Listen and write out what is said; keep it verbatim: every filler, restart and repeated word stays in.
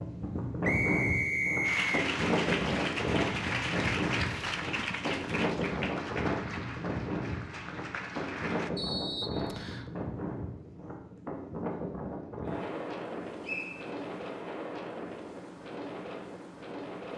(no speech)